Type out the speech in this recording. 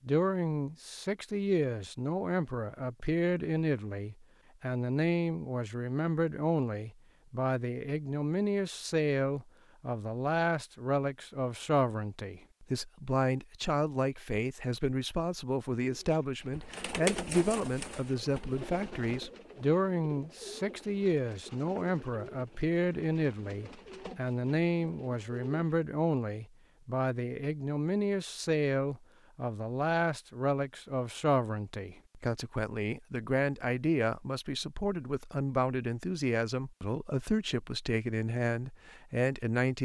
During 60 years, no emperor appeared in Italy, and the name was remembered only by the ignominious sale of the last relics of sovereignty. This blind, childlike faith has been responsible for the establishment and development of the Zeppelin factories. During 60 years, no emperor appeared in Italy, and the name was remembered only by the ignominious sale of the last relics of sovereignty. Consequently, the grand idea must be supported with unbounded enthusiasm. A third ship was taken in hand, and in